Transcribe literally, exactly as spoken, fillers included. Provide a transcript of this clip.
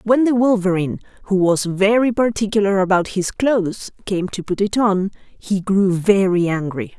When the Wolverine, who was very particular about his clothes, came to put it on, he grew very angry.